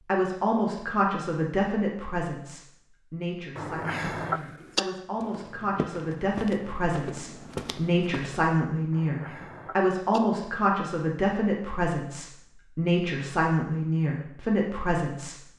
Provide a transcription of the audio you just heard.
I was almost conscious of a definite presence. Nature silently. I was almost conscious of a definite presence. Nature silently near. I was almost conscious of a definite presence. Nature silently near. Definite presence.